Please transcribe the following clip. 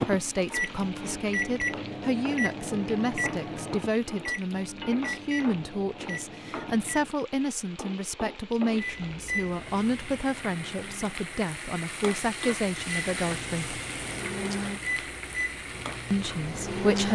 Her estates were confiscated, her eunuchs and domestics devoted to the most inhuman tortures, and several innocent and respectable matrons who were honoured with her friendship suffered death on a false accusation of adultery. Which